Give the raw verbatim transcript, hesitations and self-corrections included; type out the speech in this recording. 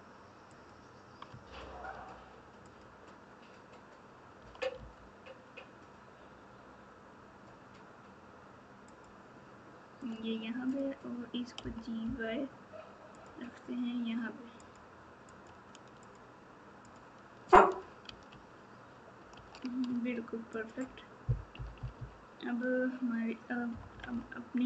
ये यहाँ पे, और इसको जी वाई रखते हैं यहाँ पे। बिल्कुल परफेक्ट। अब हमारी अब, अब अपनी